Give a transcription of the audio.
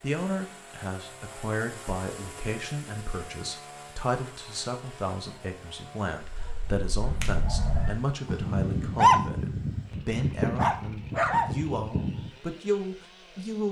The owner has acquired by location and purchase title to several thousand acres of land that is all fenced and much of it highly cultivated. Ben Aaron, you all, but you